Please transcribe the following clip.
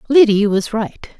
Liddy was right.